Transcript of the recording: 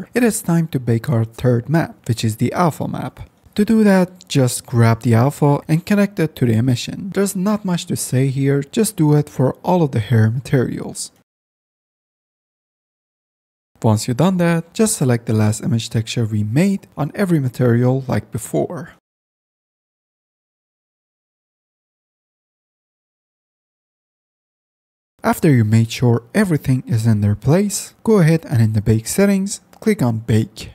It is time to bake our third map, which is the alpha map. To do that, just grab the alpha and connect it to the emission. There's not much to say here, just do it for all of the hair materials. Once you've done that, just select the last image texture we made on every material like before. After you made sure everything is in their place, go ahead and in the bake settings, click on bake.